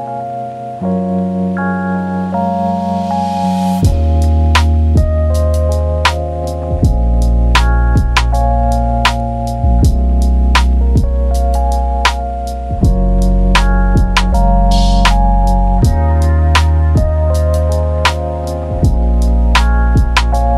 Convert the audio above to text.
(no speech)